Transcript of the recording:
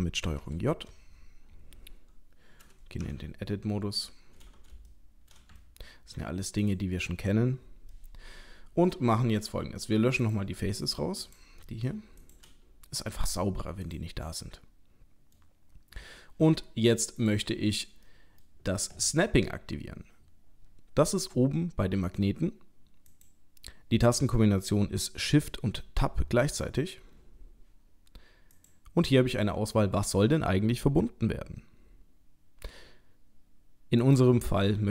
mit STRG J. Gehen in den Edit-Modus. Das sind ja alles Dinge, die wir schon kennen. Und machen jetzt Folgendes. Wir löschen nochmal die Faces raus. Die hier. Ist einfach sauberer, wenn die nicht da sind. Und jetzt möchte ich das Snapping aktivieren. Das ist oben bei dem Magneten. Die Tastenkombination ist Shift und Tab gleichzeitig. Und hier habe ich eine Auswahl, was soll denn eigentlich verbunden werden? In unserem Fall